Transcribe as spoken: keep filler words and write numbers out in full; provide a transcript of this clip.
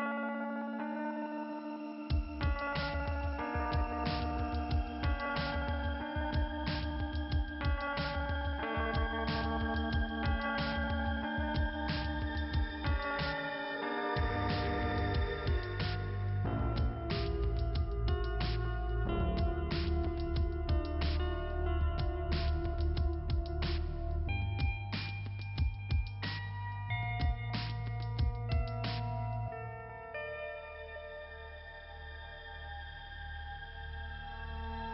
(no speech)